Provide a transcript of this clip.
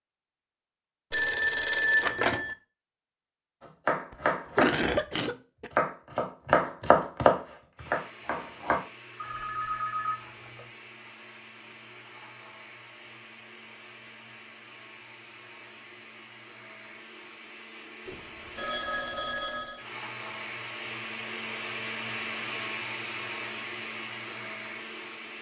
(no speech)